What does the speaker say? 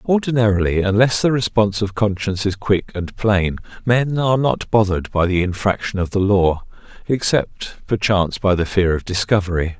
Ordinarily, unless the response of conscience is quick and plain, men are not bothered by the infraction of the law, except, perchance, by the fear of discovery.